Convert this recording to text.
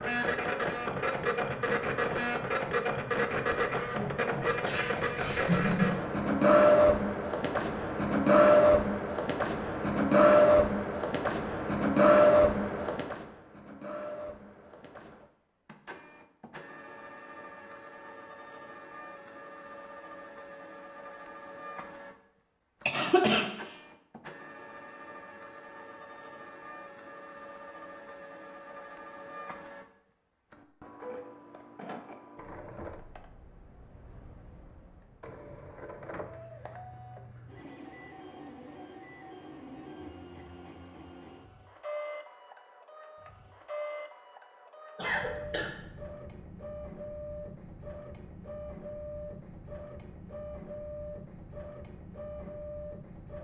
(no speech)